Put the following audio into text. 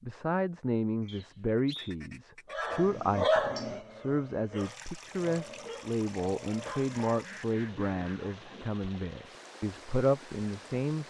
Besides naming this berry cheese, Pure Ice serves as a picturesque label and trademark for a brand of camembert. It is put up in the same